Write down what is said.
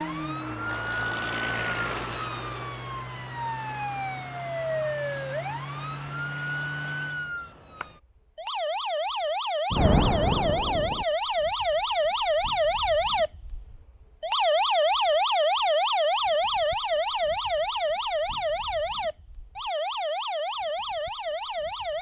(no speech)